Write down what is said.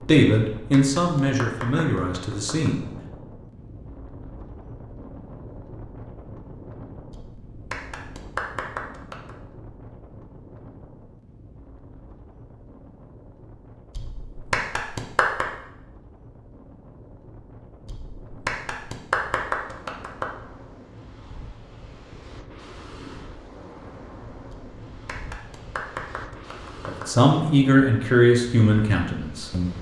David, in some measure familiarized to the scene. Some eager and curious human countenance.